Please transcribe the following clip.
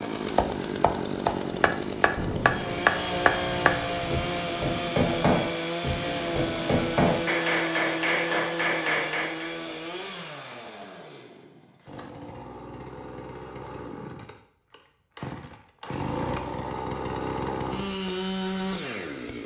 (no speech)